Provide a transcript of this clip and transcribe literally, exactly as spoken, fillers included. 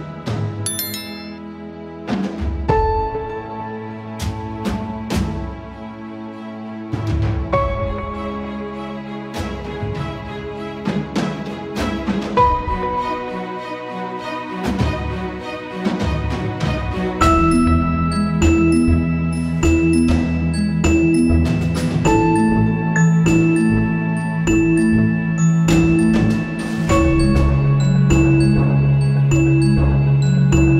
(no speech)